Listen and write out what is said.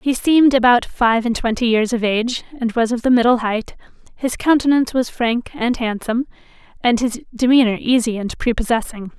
He seemed about 25 years of age, and was of the middle height. His countenance was frank and handsome, and his demeanour easy and prepossessing.